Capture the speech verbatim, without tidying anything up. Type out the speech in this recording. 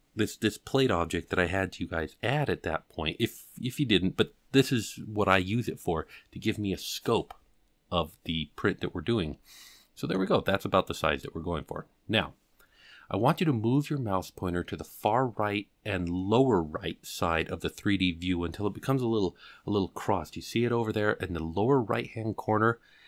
this this plate object that I had you guys add at that point, if if you didn't, but this is what I use it for, to give me a scope of the print that we're doing. So there we go. That's about the size that we're going for. Now, I want you to move your mouse pointer to the far right and lower right side of the three D view until it becomes a little a little crossed. You see it over there in the lower right hand corner?